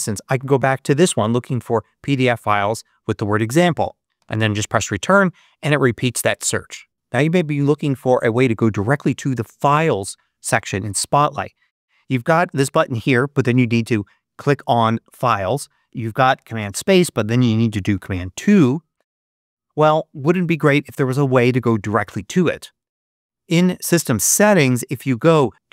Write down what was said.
instance, I can go back to this one looking for PDF files with the word example, and then just press return, and it repeats that search. Now you may be looking for a way to go directly to the files section in Spotlight. You've got this button here, but then you need to click on files. You've got Command Space, but then you need to do Command 2. Well, wouldn't it be great if there was a way to go directly to it? In System Settings, if you go